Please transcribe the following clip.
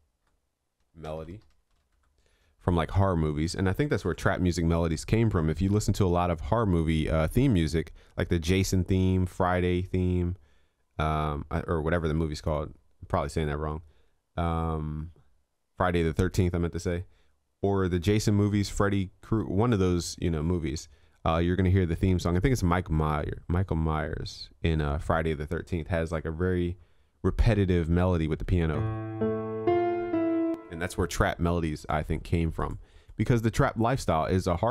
melody from like horror movies, and I think that's where trap music melodies came from. If you listen to a lot of horror movie theme music, like the Jason theme, Friday theme, or whatever the movie's called, I'm probably saying that wrong, Friday the 13th I meant to say, or the Jason movies, Freddy Krueger, one of those, you know, movies, you're gonna hear the theme song. I think it's Michael Myers in Friday the 13th has like a very repetitive melody with the piano, and that's where trap melodies I think came from, because the trap lifestyle is a hard